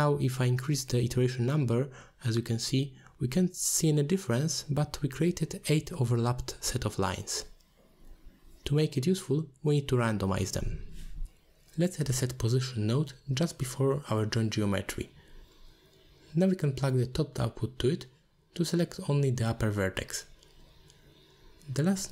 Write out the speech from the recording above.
Now if I increase the iteration number, as you can see, we can't see any difference, but we created 8 overlapped set of lines. To make it useful, we need to randomize them. Let's add a set position node just before our join geometry. Now we can plug the top output to it to select only the upper vertex. The last